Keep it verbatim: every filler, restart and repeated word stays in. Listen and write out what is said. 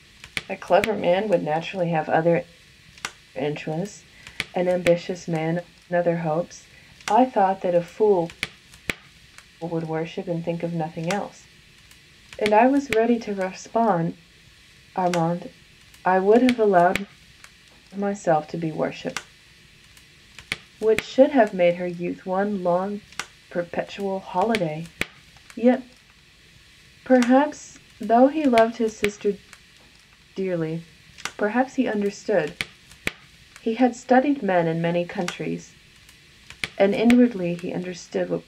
A clever man would naturally have other interests, an ambitious man other hopes. I thought that a fool would worship and think of nothing else. And I was ready to respond, Armand, I would have allowed myself to be worshipped, which should have made her youth one long, perpetual holiday. Yet, perhaps, though he loved his sister dearly, perhaps he understood. He had studied men in many countries, and inwardly he understood what